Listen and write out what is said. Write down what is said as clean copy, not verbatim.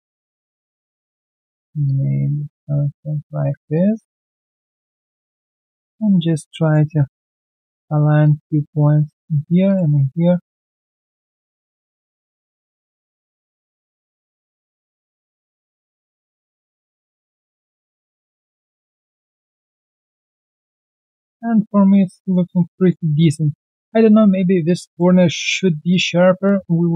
Name something like this, and just try to align few points here and here. And for me, it's looking pretty decent. I don't know, maybe this corner should be sharper. We